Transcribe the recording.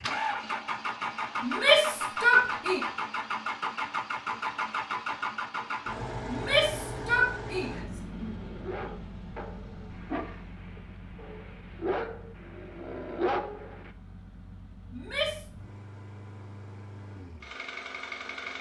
Mr. E. Mr. E.